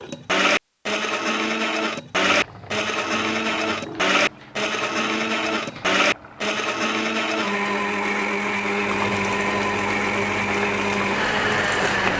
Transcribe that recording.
(no speech)